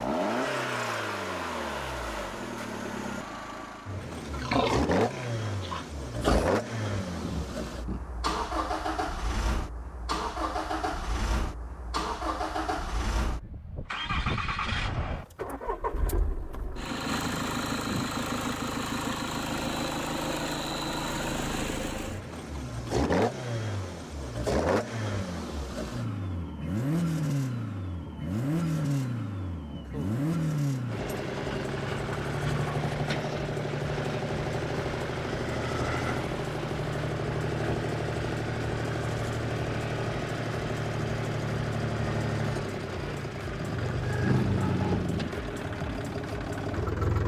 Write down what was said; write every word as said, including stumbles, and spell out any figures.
(no speech)